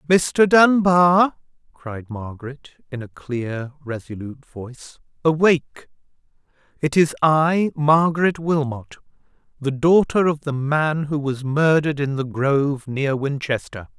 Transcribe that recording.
"Mr. Dunbar," cried Margaret, in a clear, resolute voice, "awake! It is I, Margaret Wilmot, the daughter of the man who was murdered in the grove near Winchester.